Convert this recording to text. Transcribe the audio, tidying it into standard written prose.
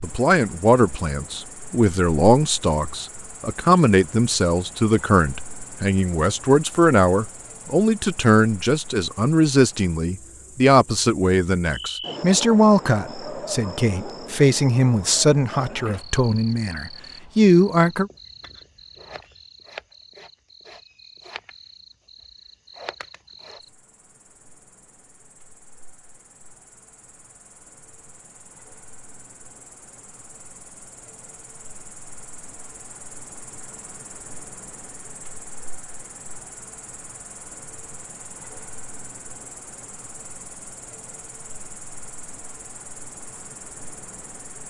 The pliant water plants, with their long stalks, accommodate themselves to the current, hanging westwards for an hour, only to turn just as unresistingly the opposite way the next. "Mr. Walcott," said Kate, facing him with sudden hauteur of tone and manner, "you are